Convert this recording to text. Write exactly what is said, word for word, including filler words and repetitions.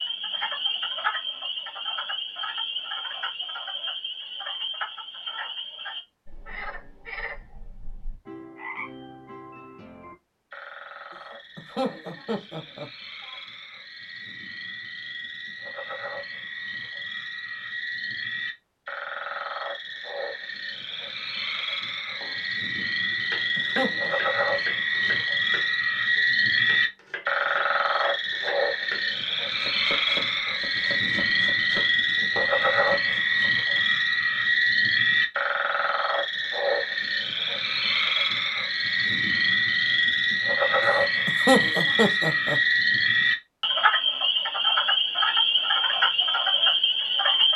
(no speech)